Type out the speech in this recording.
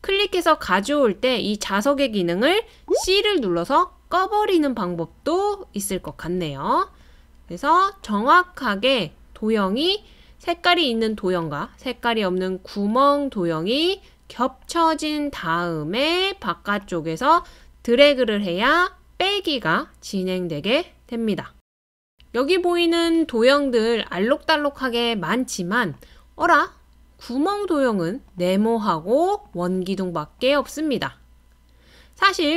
클릭해서 가져올 때 이 자석의 기능을 C를 눌러서 꺼버리는 방법도 있을 것 같네요. 그래서 정확하게 도형이 색깔이 있는 도형과 색깔이 없는 구멍 도형이 겹쳐진 다음에 바깥쪽에서 드래그를 해야 빼기가 진행되게 됩니다. 여기 보이는 도형들 알록달록하게 많지만 어라? 구멍 도형은 네모하고 원기둥밖에 없습니다. 사실